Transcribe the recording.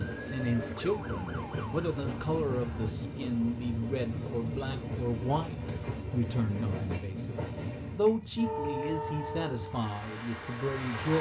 and his children, whether the color of the skin be red or black or white, returned Nora evasively. Though cheaply is he satisfied with the brave